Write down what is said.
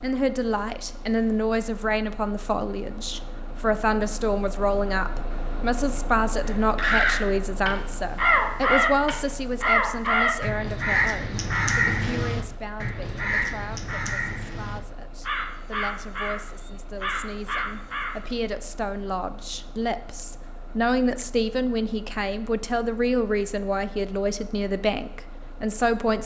in her delight and in the noise of rain upon the foliage, for a thunderstorm was rolling up, Mrs. Sparsit did not catch Louisa's answer. It was while Sissy was absent on this errand of her own that the furious Bounderby and the triumphant Mrs. Sparsit, the latter voiceless and still sneezing, appeared at Stone Lodge, lips, knowing that Stephen, when he came, would tell the real reason why he had loitered near the bank, and so point